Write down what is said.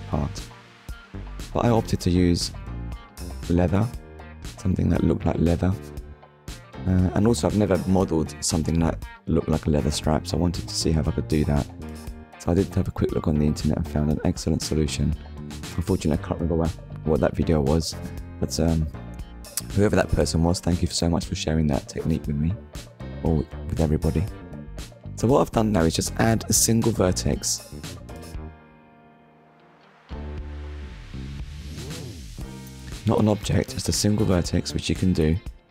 part. But I opted to use leather, something that looked like leather. And also I've never modelled something that looked like a leather strap, so I wanted to see how I could do that. So I did have a quick look on the internet and found an excellent solution. Unfortunately I can't remember what that video was, but whoever that person was, thank you so much for sharing that technique with me, or with everybody. So what I've done now is just add a single vertex not an object, just a single vertex, which you can do